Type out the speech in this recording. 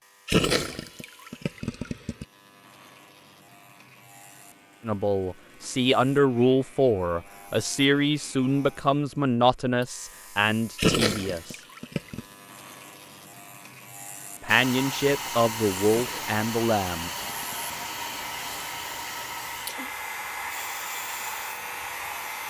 See under Rule 4, a series soon becomes monotonous and tedious. Companionship of the Wolf and the Lamb.